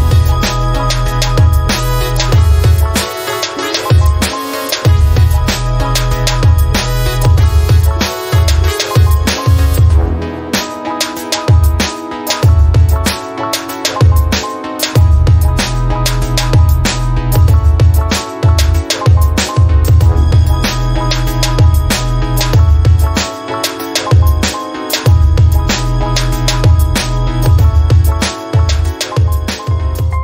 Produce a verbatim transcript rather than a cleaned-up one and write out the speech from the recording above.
(no speech)